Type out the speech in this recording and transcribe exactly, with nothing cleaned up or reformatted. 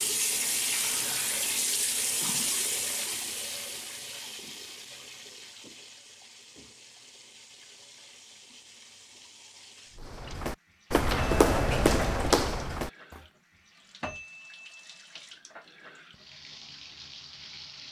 (no speech)